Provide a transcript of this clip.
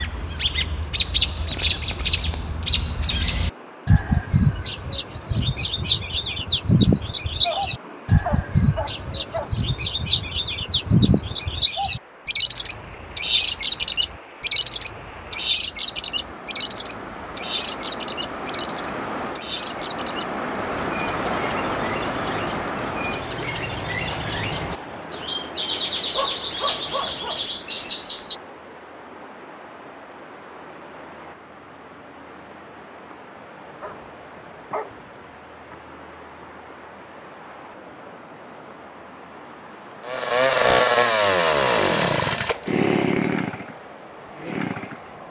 (no speech)